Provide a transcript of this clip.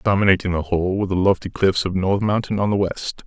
dominating the whole with the lofty cliffs of North Mountain on the west.